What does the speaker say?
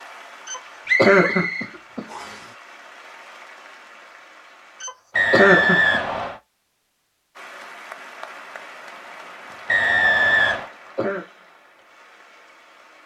(no speech)